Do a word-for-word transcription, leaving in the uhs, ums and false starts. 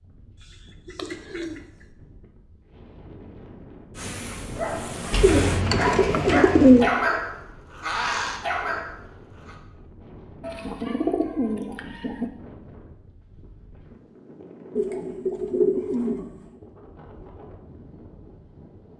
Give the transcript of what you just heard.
(no speech)